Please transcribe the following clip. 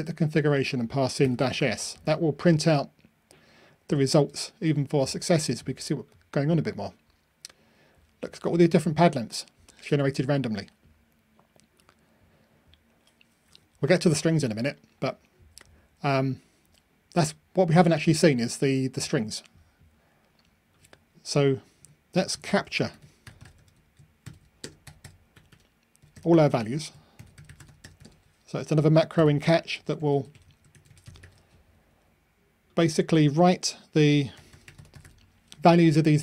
the configuration and pass in -s. That will print out the results even for successes. We can see what's going on a bit more. Look, it's got all these different pad lengths generated randomly. We'll get to the strings in a minute, but that's what we haven't actually seen is the strings. So let's capture all our values. So it's another macro in catch that will basically write the values of these